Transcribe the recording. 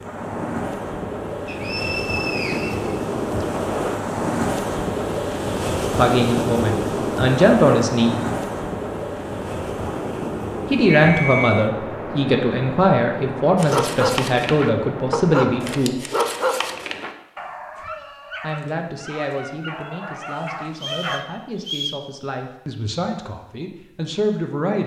Hugging the woman, Anne jumped on his knee. Kitty ran to her mother, eager to inquire if what Mrs. Presty had told her could possibly be true. "I am glad to say I was able to make his last days on earth the happiest days of his life." Besides coffee, and served a variety